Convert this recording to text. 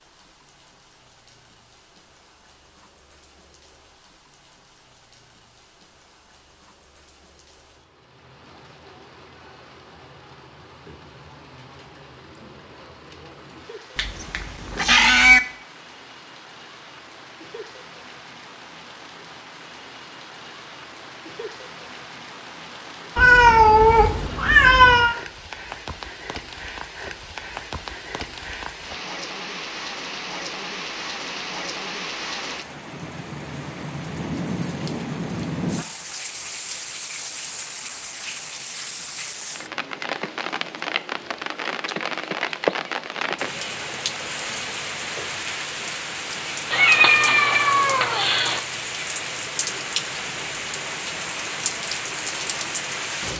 (no speech)